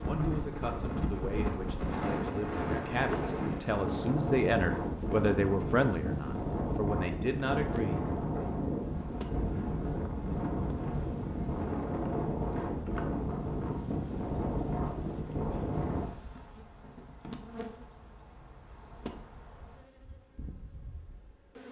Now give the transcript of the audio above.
One who was accustomed to the way in which the slaves lived in their cabins could tell as soon as they entered whether they were friendly or not, for when they did not agree,